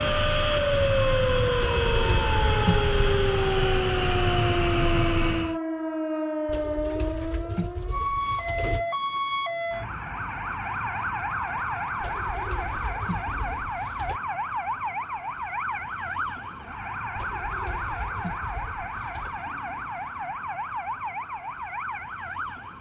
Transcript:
(no speech)